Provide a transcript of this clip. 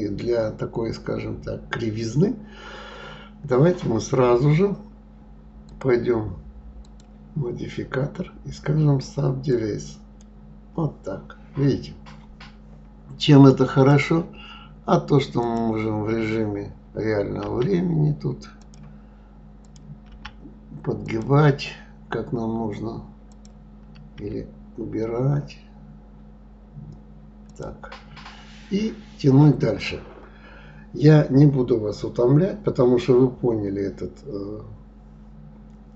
для такой, скажем так, кривизны, давайте мы сразу же пойдем в модификатор и скажем Subdivision. Вот так. Видите? Чем это хорошо? А то, что мы можем в режиме реального времени тут подгибать, как нам нужно, или убирать. Так. И тянуть дальше. Я не буду вас утомлять, потому что вы поняли этот